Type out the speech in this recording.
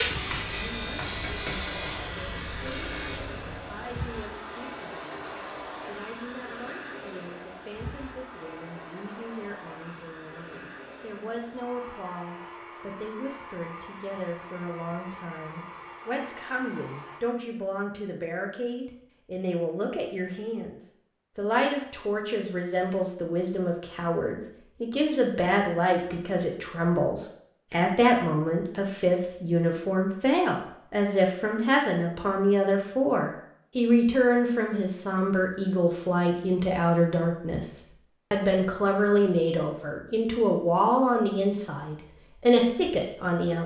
Well, see, I do it secretly. Did I do that right? The phantoms again, weaving their arms around me. There was no applause, but they whispered together for a long time. Whence come you? Don't you belong to the barricade? And they will look at your hands. The light of torches resembles the wisdom of cowards. It gives a bad light because it trembles. At that moment a fifth uniform fell, as if from heaven, upon the other four. He returned from his sombre eagle flight into outer darkness. It had been cleverly made over into a wall on the inside and a thicket on the outside.